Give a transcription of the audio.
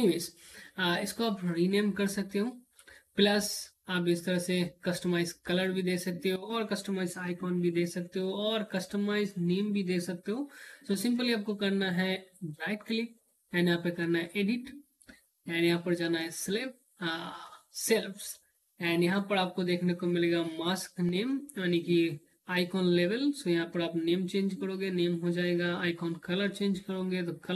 Anyways इसको आप rename कर सकते हो, प्लस आप इस तरह से कस्टमाइज कलर भी दे सकते हो और कस्टमाइज आइकॉन भी दे सकते हो और कस्टमाइज नेम भी दे सकते हो। सो सिंपली आपको करना है राइट क्लिक एंड यहाँ पे करना है एडिट एंड यहाँ पर जाना है सेल्फ्स एंड यहाँ पर आपको देखने को मिलेगा मास्क नेम यानी कि आइकॉन लेवल। सो यहाँ पर आप नेम चेंज करोगे, नेम हो जाएगा, आइकॉन कलर चेंज करोगे तो कलर